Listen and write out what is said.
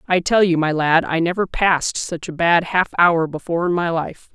I tell you, my lad, I never passed such a bad half-hour before in my life.